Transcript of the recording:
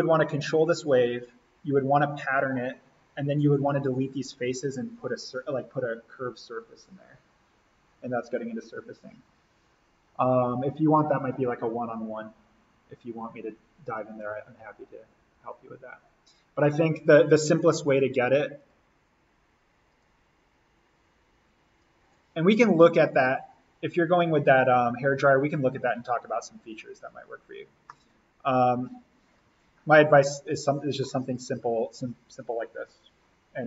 would want to control this wave, you would want to pattern it, and then you would want to delete these faces and put a curved surface in there. And that's getting into surfacing. If you want, that might be like a one-on-one. If you want me to dive in there, I'm happy to help you with that. But I think the simplest way to get it, and we can look at that, if you're going with that hair dryer, we can look at that and talk about some features that might work for you. My advice is just something simple like this.